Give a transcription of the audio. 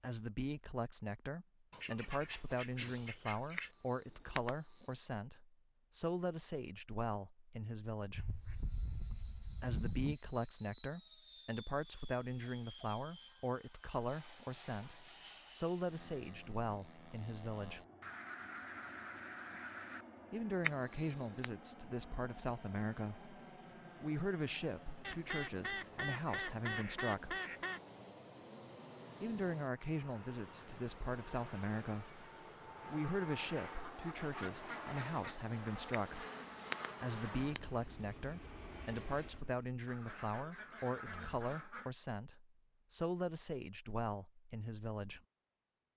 As the bee collects nectar and departs without injuring the flower, or its color or scent, so let a sage dwell in his village. As the bee collects nectar and departs without injuring the flower, or its color or scent, so let a sage dwell in his village. Even during our occasional visits to this part of South America, we heard of a ship, 2 churches, and a house having been struck. Even during our occasional visits to this part of South America, we heard of a ship, 2 churches, and a house having been struck. As the bee collects nectar and departs without injuring the flower, or its color or scent, so let a sage dwell in his village.